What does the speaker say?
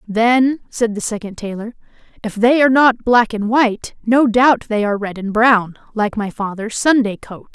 "Then," said the second tailor, "if they are not black and white, no doubt they are red and brown, like my father's Sunday coat."